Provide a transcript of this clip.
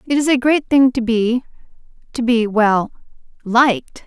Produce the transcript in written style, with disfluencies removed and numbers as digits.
It is a great thing to be, well, liked.